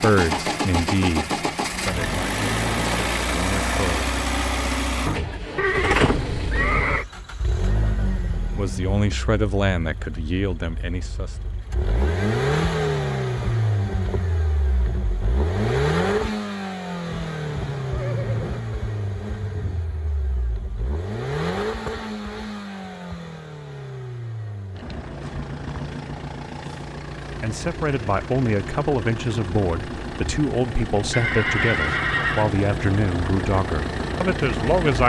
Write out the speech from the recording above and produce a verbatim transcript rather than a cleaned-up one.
Birds, indeed. But it might be was the only shred of land that could yield them any sustenance. And separated by only a couple of inches of board, the two old people sat there together, while the afternoon grew darker. But as long as I